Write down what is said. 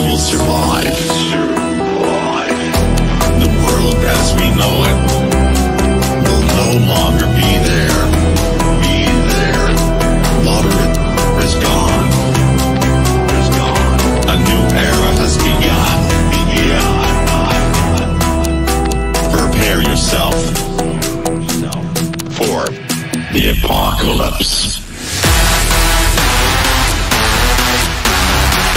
will survive. The world as we know it will no longer be there. Moderate is gone. A new era has begun. Prepare yourself for the apocalypse.